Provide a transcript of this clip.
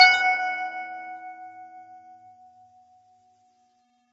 (no speech)